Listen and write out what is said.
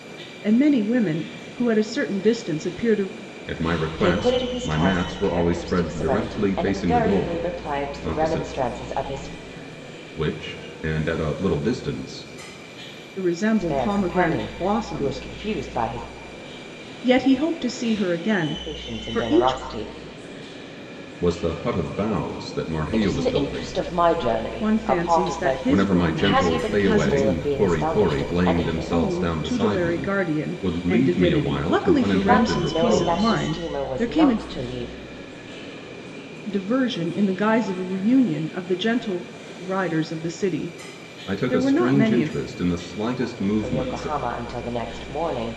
and many women who at a certain distance appear to... At my request, my mats were always spread directly facing the goal, replied to the remonstrances of his... which, and at a little distance... resembled pomegranate blossoms. Who was confused by his... Yet he hoped to see her again, for each... was the hut of boughs that Marheyo was building. The interest of my journey. One fancies that his whenever my gentle Feyaway and Pori blamed themselves down beside me, guardian would leave me a while. Luckily for Remsen's peace of mind, there came a diversion in the guise of a reunion of the gentle riders of the city. I took a strange interest in the slightest movements until the next morning.